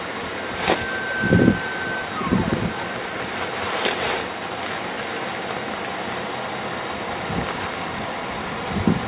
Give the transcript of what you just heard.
(no speech)